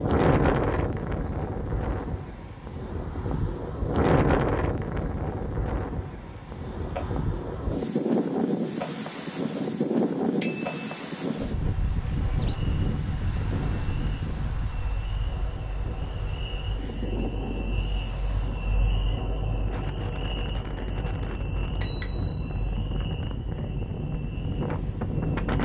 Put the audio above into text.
(no speech)